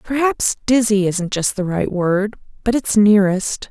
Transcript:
Perhaps dizzy isn't just the right word, but it's nearest.